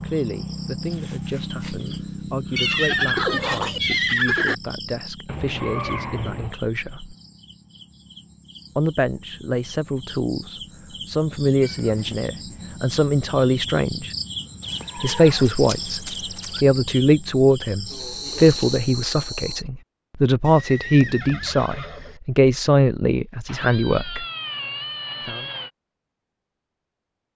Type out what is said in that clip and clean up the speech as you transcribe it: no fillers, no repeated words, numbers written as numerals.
Clearly, the thing that had just happened argued a great lapse in time since the use of that desk officiated in that enclosure. On the bench lay several tools, some familiar to the engineer, and some entirely strange. His face was white. The other two leaped toward him, fearful that he was suffocating. The departed heaved a deep sigh and gazed silently at his handiwork.